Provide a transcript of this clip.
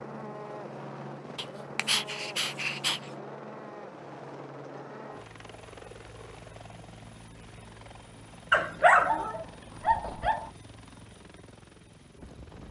(no speech)